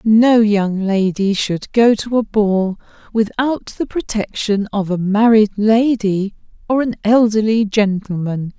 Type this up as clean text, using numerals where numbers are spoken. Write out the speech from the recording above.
No young lady should go to a ball without the protection of a married lady or an elderly gentleman.